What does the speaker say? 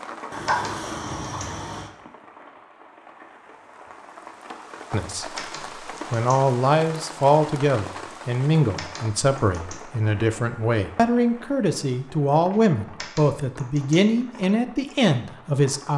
When all lives fall together and mingle and separate in a different way. Uttering courtesy to all women, both at the beginning and at the end of his